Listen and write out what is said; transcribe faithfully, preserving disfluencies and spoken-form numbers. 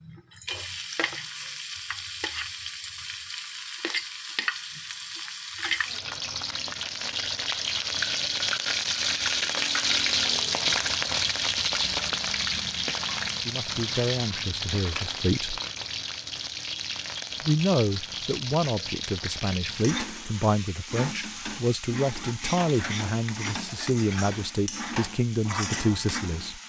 You must be very anxious to hear of this fleet. We know that one object of the Spanish fleet, combined with the French, was to wrest entirely from the hands of his Sicilian Majesty his kingdoms of the two Sicilies.